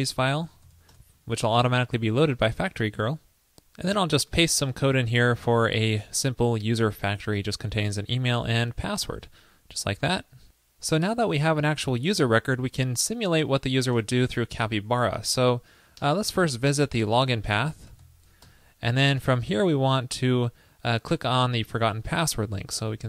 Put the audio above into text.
file, which will automatically be loaded by Factory Girl. And then I'll just paste some code in here for a simple user factory, just contains an email and password, just like that. So now that we have an actual user record, we can simulate what the user would do through Capybara. So let's first visit the login path. And then from here we want to click on the forgotten password link. So we can